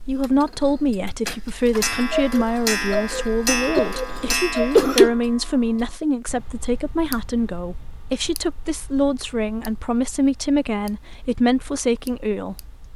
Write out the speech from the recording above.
You have not told me yet if you prefer this country admirer of yours to all the world. If you do, there remains for me nothing except to take up my hat and go. If she took this lord's ring and promised to meet him again, it meant forsaking Earl.